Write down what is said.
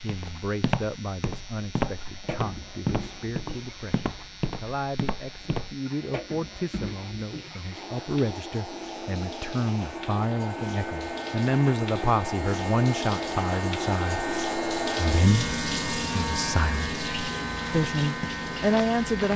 When braced up by this unexpected shock to his spiritual depression, Calliope executed a fortissimo note from his upper register and returned the fire like an echo. The members of the posse heard one shot fired inside, and then there was silence. "Fishing, and I answered that